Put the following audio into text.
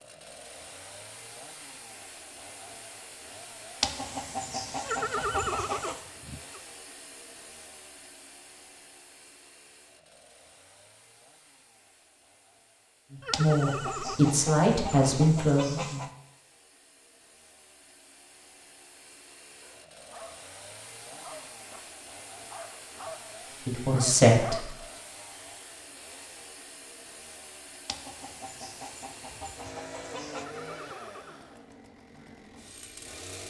Its light has been frozen. It was set.